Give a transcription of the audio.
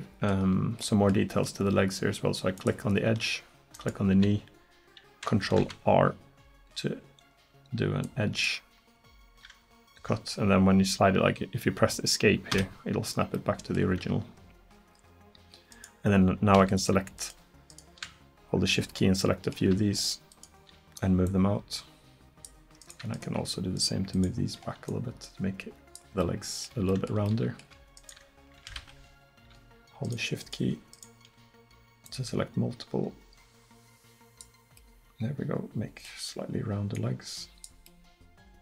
some more details to the legs here as well. So I click on the edge, click on the knee, Control R to do an edge cut, and then when you slide it, like if you press escape here, it'll snap it back to the original. And then now I can hold the shift key and select a few of these and move them out. And I can also do the same to move these back a little bit to make the legs a little bit rounder. Hold the shift key to select multiple. There we go, make slightly rounder legs.